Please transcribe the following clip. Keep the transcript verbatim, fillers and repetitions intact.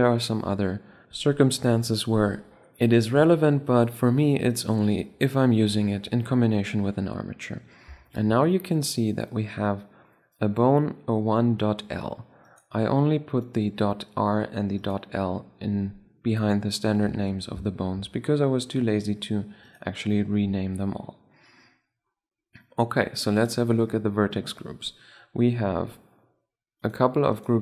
There are some other circumstances where it is relevant, but for me it's only if I'm using it in combination with an armature. And now you can see that we have a bone zero one dot L. I only put the .r and the .l in behind the standard names of the bones because I was too lazy to actually rename them all. Okay, so let's have a look at the vertex groups. We have a couple of groups